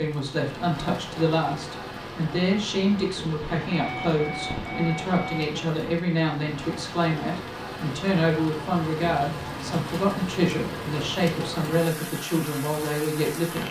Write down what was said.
was left untouched to the last, and there she and Dixon were packing up clothes and interrupting each other every now and then to exclaim at, and turn over with fond regard, some forgotten treasure in the shape of some relic of the children while they were yet living.